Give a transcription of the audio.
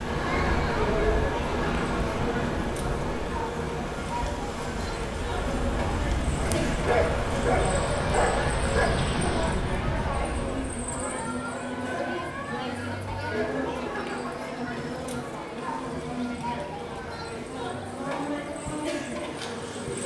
(no speech)